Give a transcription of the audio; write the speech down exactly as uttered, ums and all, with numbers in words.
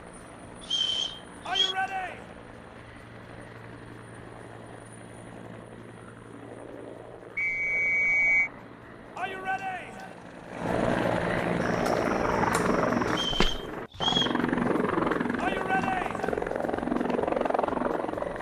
Are you ready? Are you ready?